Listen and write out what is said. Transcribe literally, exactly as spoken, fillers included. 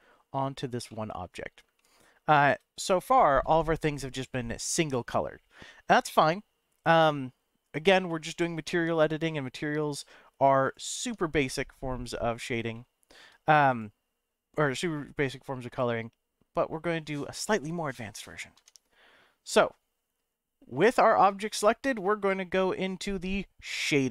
onto this one object. Uh, so far, all of our things have just been single colored. That's fine. Um, again, we're just doing material editing, and materials are super basic forms of shading, um, or super basic forms of coloring, but we're going to do a slightly more advanced version. So, with our object selected, we're going to go into the shading.